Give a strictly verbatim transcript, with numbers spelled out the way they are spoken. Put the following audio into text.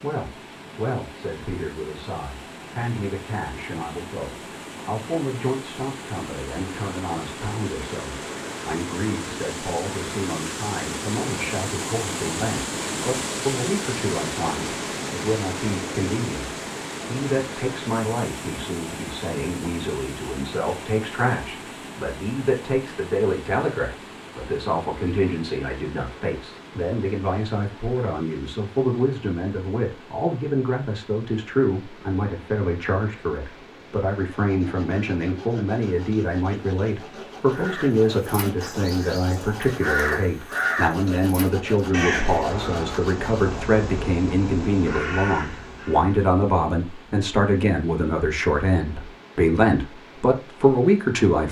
Well, well, said Peter with a sigh. Hand me the cash and I will go. I'll form a joint stock company and turn an honest pound or so. I'm grieved, said Paul, to seem unkind. The money shall of course be lent, but for a week or two I find it will not be convenient. He that takes my life, he seems to be saying wheezily to himself, takes trash. But he that takes the Daily Telegraph, but this awful contingency I do not face. Then the advice I've poured on you, so full of wisdom and of wit, all given gratis though 'tis true, I might have fairly charged for it. But I refrain from mentioning full many a deed I might relate, for boasting is a kind of thing that I particularly hate. Now and then one of the children would pause as the recovered thread became inconveniently long, wind it on the bobbin, and start again with another short end. Be lent, but for a week or two I